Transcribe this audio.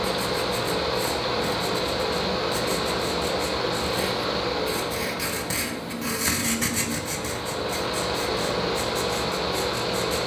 (no speech)